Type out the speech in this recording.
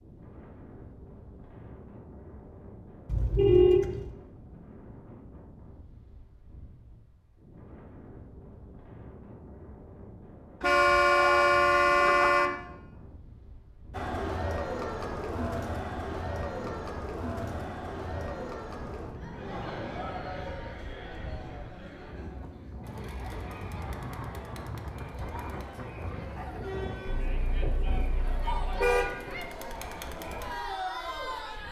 (no speech)